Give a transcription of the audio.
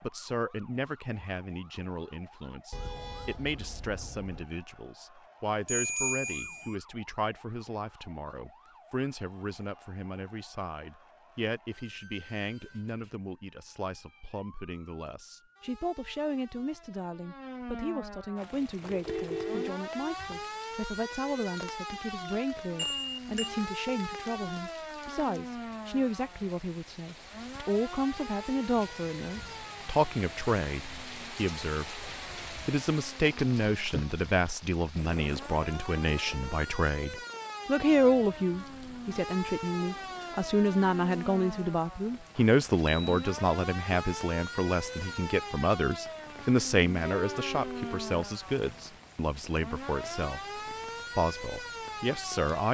But, sir, it never can have any general influence. It may distress some individuals. Why, there's Baretti, who is to be tried for his life tomorrow. Friends have risen up for him on every side. Yet, if he should be hanged, none of them will eat a slice of plum pudding the less. She thought of showing it to Mr. Darling, but he was totting up winter greatcoats for John Michael, with a wet towel around his head to keep his brain clear, and it seemed a shame to trouble him. Besides, she knew exactly what he would say. It all comes of having a dog for a nurse. Talking of trade, he observed, it is a mistaken notion that a vast deal of money is brought into a nation by trade. Look here, all of you, he said entreatingly, as soon as Nana had gone into the bathroom. He knows the landlord does not let him have his land for less than he can get from others, in the same manner as the shopkeeper sells his goods, and loves labor for itself. Boswell. Yes, sir,